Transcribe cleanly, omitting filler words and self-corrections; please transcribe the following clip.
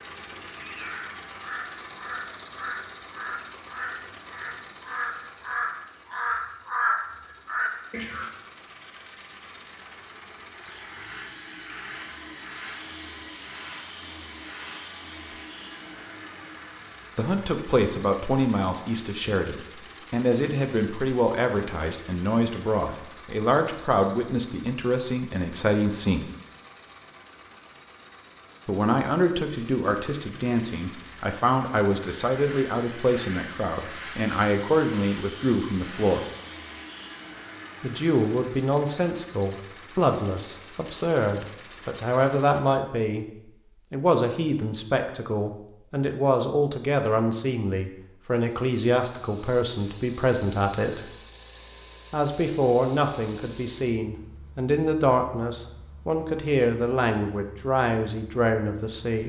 The hunt took place about 20 miles east of Sheridan, and as it had been pretty well advertised and noised abroad, a large crowd witnessed the interesting and exciting scene. But when I undertook to do artistic dancing, I found I was decidedly out of place in that crowd, and I accordingly withdrew from the floor. The duel would be nonsensical, bloodless, absurd, but however that might be, it was a heathen spectacle, and it was altogether unseemly for an ecclesiastical person to be present at it. As before, nothing could be seen, and in the darkness one could hear the languid, drowsy drone of the sea.